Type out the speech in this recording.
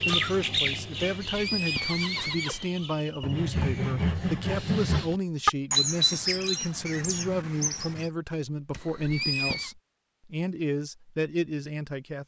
in the first place. If the advertisement had come to be the standby of a newspaper, the capitalist owning the sheet would necessarily consider his revenue from advertisement before anything else, and that it is anti-Catholic.